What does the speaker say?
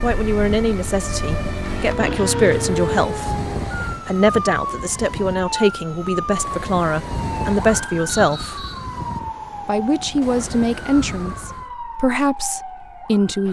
Right when you are in any necessity, get back your spirits and your health. And never doubt that the step you are now taking will be the best for Clara, and the best for yourself. By which he was to make entrance, perhaps into